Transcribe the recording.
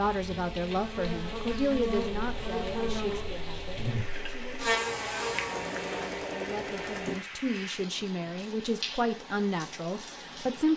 daughters about their love for him. Cordelia does not say, as Shakespeare has it, that she will not allow her love to be left with husbands too, should she marry, which is quite unnatural, but simply